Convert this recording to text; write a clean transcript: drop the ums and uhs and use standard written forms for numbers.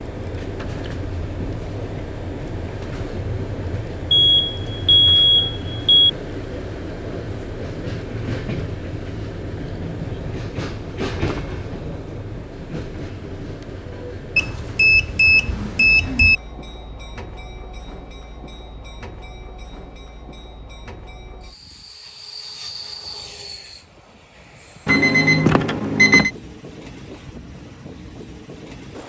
(no speech)